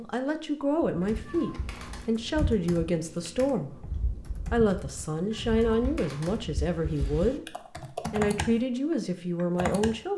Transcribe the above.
I let you grow at my feet and sheltered you against the storm. I let the sun shine on you as much as ever he would, and I treated you as if you were my own children.